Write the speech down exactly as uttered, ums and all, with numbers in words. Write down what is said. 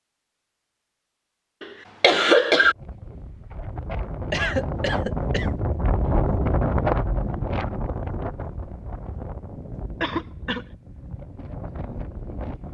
(no speech)